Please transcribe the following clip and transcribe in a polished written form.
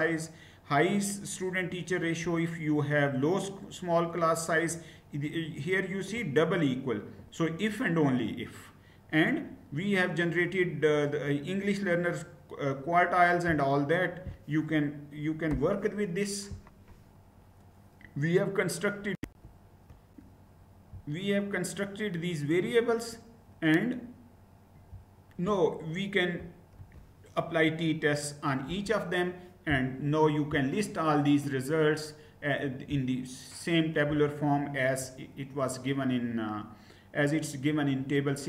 size, high student teacher ratio if you have low small class size. Here you see double equal. So if and only if. And we have generated the English learners quartiles and all that. You can work with this. We have constructed these variables, and now we can apply t-tests on each of them, and now you can list all these results in the same tabular form as it was given in as it's given in table 6.